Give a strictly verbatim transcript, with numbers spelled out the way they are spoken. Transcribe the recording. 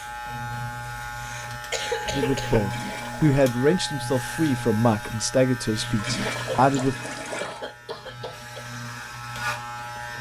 with Thorn, who had wrenched himself free from Mike and staggered to his feet, added with